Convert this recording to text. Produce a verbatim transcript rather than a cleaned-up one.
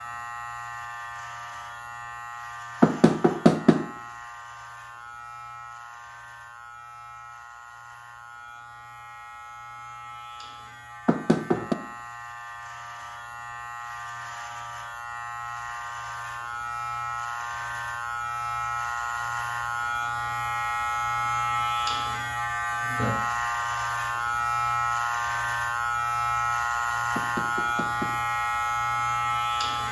(no speech)